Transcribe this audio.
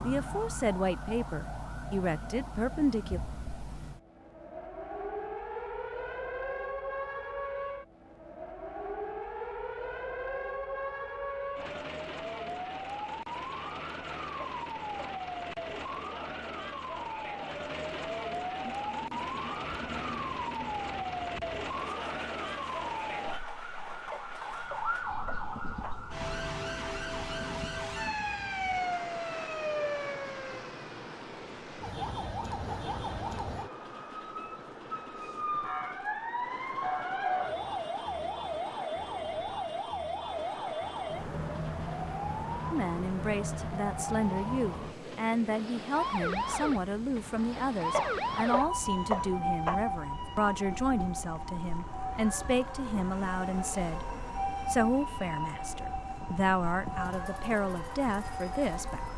The aforesaid white paper, erected perpendicular. Man embraced that slender youth, and that he held him somewhat aloof from the others, and all seemed to do him reverence. Roger joined himself to him, and spake to him aloud, and said, "So, fair master, thou art out of the peril of death for this bout.